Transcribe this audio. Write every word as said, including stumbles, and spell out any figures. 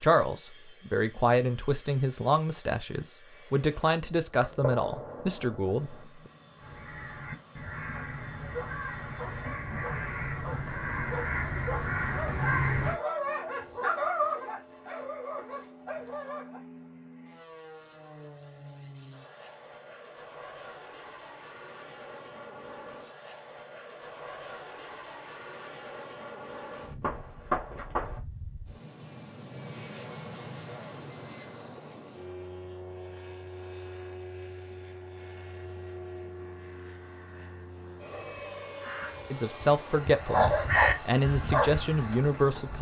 Charles, very quiet and twisting his long mustaches, would decline to discuss them at all. Mister Gould, of self-forgetfulness, and in the suggestion of universal